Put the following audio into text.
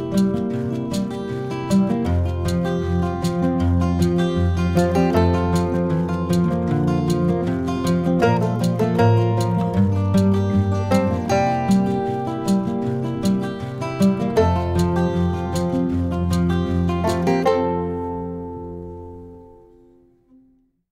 (no speech)